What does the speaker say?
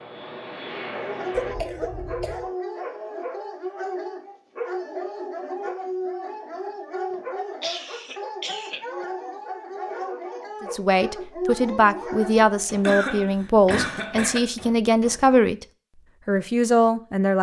Its weight, put it back with the other similar appearing balls and see if you can again discover it. Her refusal and their